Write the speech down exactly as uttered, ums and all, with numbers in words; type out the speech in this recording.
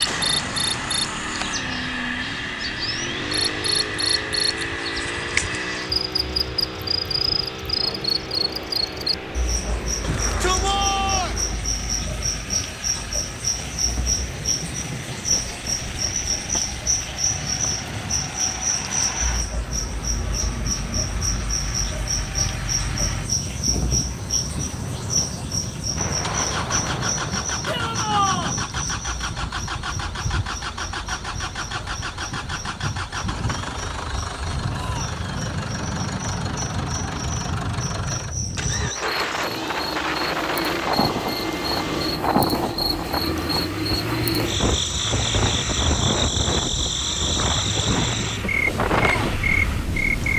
(no speech)